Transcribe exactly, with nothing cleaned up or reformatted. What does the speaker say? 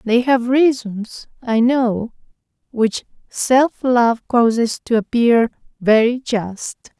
They have reasons, I know, which self-love causes to appear very just.